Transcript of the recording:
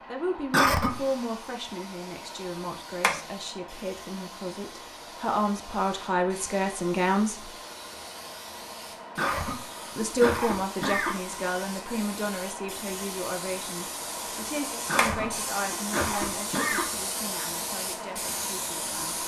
There will be 4 more freshmen here next year, remarked Grace as she appeared from her closet, her arms piled high with skirts and gowns. The still form of the Japanese girl and the prima donna received her usual ovation. The tears that streamed Grace's eyes from her home as she looked to the singer and the tragic death of Tucci's son.